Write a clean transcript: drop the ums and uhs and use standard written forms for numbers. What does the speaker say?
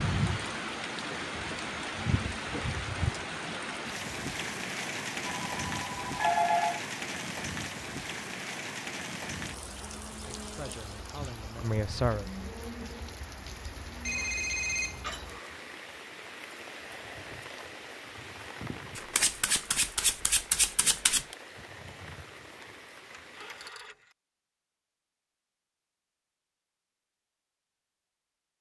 I'm gonna start.